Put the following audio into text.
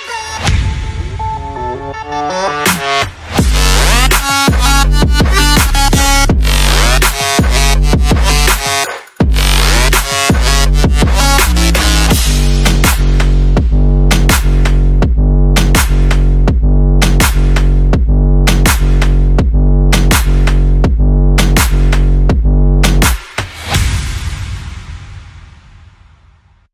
(no speech)